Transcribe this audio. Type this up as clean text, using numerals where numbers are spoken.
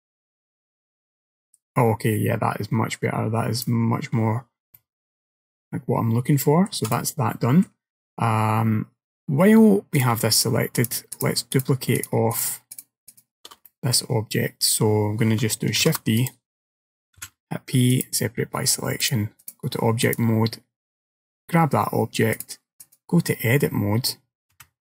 Oh, okay, yeah, that is much better. That is much more like what I'm looking for. So that's that done. While we have this selected, let's duplicate off this object. So I'm going to just do Shift D, hit P, separate by selection, go to object mode, grab that object, go to edit mode,